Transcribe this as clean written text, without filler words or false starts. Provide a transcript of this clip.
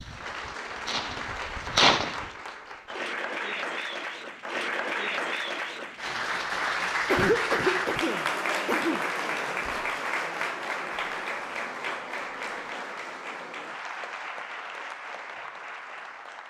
(no speech)